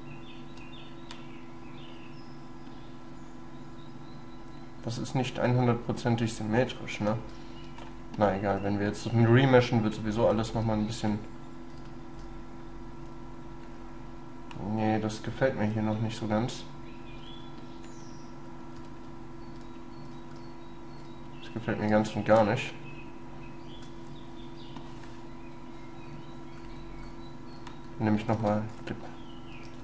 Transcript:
Das ist nicht 100%ig symmetrisch, ne? Na egal, wenn wir jetzt remeshen, wird sowieso alles nochmal ein bisschen... Nee, das gefällt mir hier noch nicht so ganz. Das gefällt mir ganz und gar nicht. Nehme ich nochmal